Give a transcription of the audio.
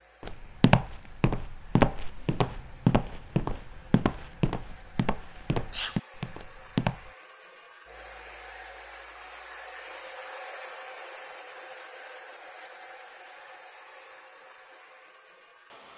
(no speech)